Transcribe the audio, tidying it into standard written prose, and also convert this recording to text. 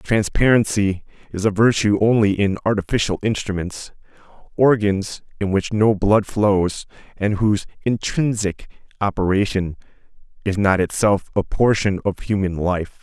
Transparency is a virtue only in artificial instruments, organs in which no blood flows and whose intrinsic operation is not itself a portion of human life.